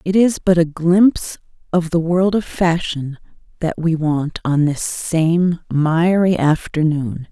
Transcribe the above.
It is but a glimpse of the world of fashion that we want on this same miry afternoon.